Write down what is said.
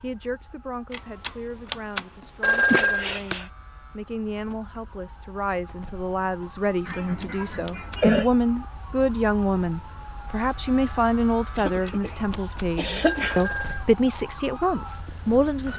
He had jerked the bronco's head clear of the ground with a strong tug on the reins, making the animal helpless to rise until the lad was ready for him to do so. "And woman, good young woman, perhaps you may find an old feather of Miss Temple's page." "Bid me 60 at once. Morland was